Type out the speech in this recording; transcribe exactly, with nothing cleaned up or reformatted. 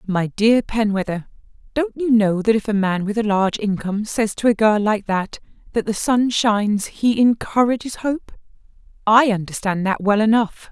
My dear Penwether, don't you know that if a man with a large income says to a girl like that, that the sun shines, he encourages hope? I understand that well enough.